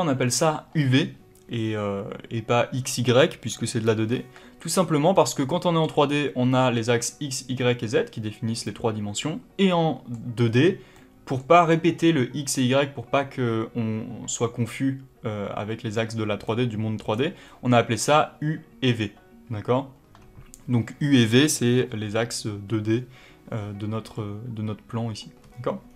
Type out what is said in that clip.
On appelle ça UV et pas XY puisque c'est de la 2D. Tout simplement parce que quand on est en 3D, on a les axes X, Y et Z qui définissent les 3 dimensions. Et en 2D, pour pas répéter le X et Y, pour pas qu'on soit confus avec les axes de la 3D, du monde 3D, on a appelé ça U et V. D'accord? Donc U et V, c'est les axes 2D de notre plan ici. D'accord?